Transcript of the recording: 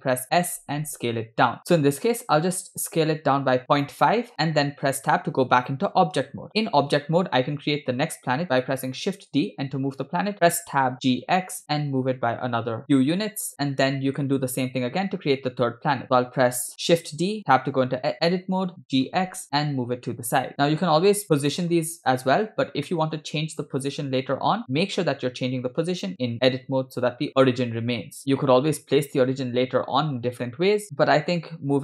press S and scale it down. So in this case, I'll just scale it down by 0.5 and then press tab to go back into object mode. In object mode, I can create the next planet by pressing Shift D, and to move the planet, press tab GX and move it by another few units. And then you can do the same thing again to create the third planet. So I'll press Shift D, tab to go into edit mode, GX, and move it to the side. Now you can always position these as well, but if you want to change the position later on, make sure that you're changing the position in edit mode so that the origin remains. You could always place the origin later on in different ways, but I think moving